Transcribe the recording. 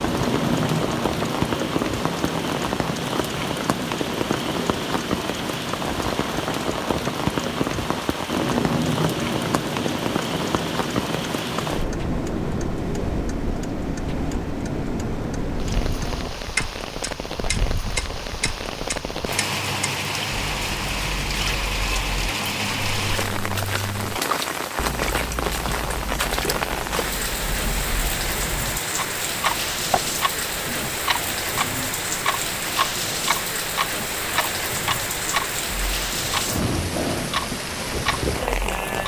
(no speech)